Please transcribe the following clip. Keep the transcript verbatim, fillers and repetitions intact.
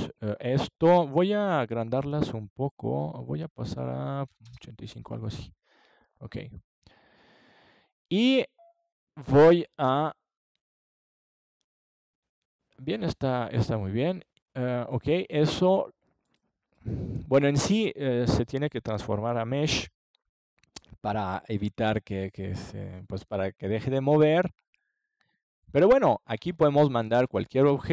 eh, esto. Voy a agrandarlas un poco. Voy a pasar a ochenta y cinco, algo así. Ok. Y voy a... Bien, está, está muy bien. Uh, ok, eso... Bueno, en sí eh, se tiene que transformar a mesh para evitar que, que se, pues para que deje de mover. Pero bueno, aquí podemos mandar cualquier objeto